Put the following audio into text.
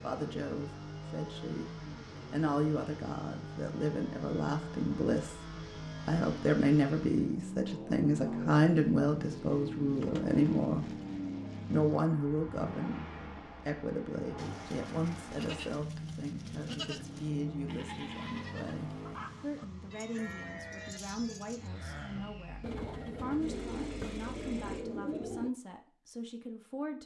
Father Jove, said she, and all you other gods that live in everlasting bliss, I hope there may never be such a thing as a kind and well-disposed ruler anymore, nor one who will govern equitably. She at once set herself to think how she could speed Ulysses on his way. Certain the Red Indians would be round the White House from nowhere. The farmer's wife would not come back till after sunset, so she could afford to